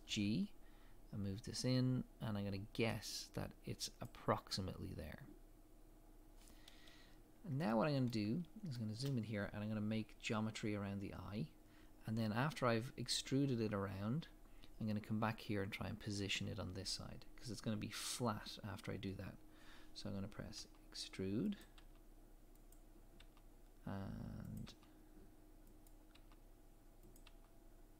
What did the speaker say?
G. I move this in, and I'm going to guess that it's approximately there. And now what I'm going to do is I'm going to zoom in here, and I'm going to make geometry around the eye. And then after I've extruded it around, I'm going to come back here and try and position it on this side, because it's going to be flat after I do that. So I'm going to press extrude, and